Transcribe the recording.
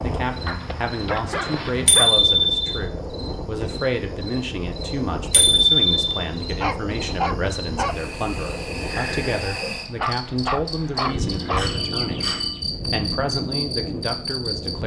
The captain, having lost 2 brave fellows of his troop, was afraid of diminishing it too much by pursuing this plan to get information of the residence of their plunderer. Got together, the captain told them the reason of their returning, and presently the conductor was declared